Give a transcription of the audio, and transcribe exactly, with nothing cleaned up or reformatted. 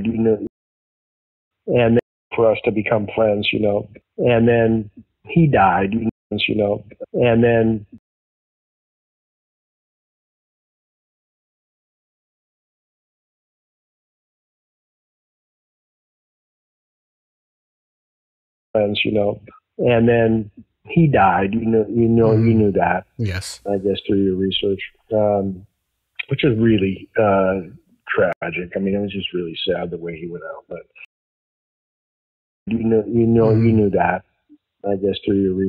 and then for us to become friends, you know. And then he died, you know, and then friends, you know, and then he died, you know, you know, mm. you knew that. Yes. I guess through your research, um, which is really uh, tragic. I mean, it was just really sad the way he went out, but you know, you know, mm. you knew that, I guess through your research.